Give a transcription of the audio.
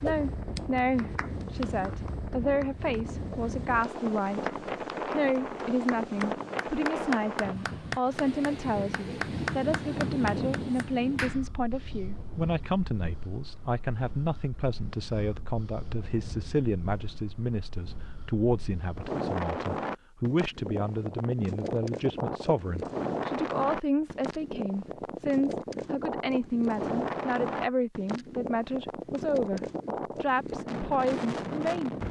No, she said, although her face was a ghastly white. No, it is nothing. Putting aside, then, all sentimentality, let us look at the matter in a plain business point of view. When I come to Naples, I can have nothing pleasant to say of the conduct of His Sicilian Majesty's ministers towards the inhabitants of Malta, who wished to be under the dominion of their legitimate sovereign. She took all things as they came, since how could anything matter now that everything that mattered was over? Traps and poison in vain.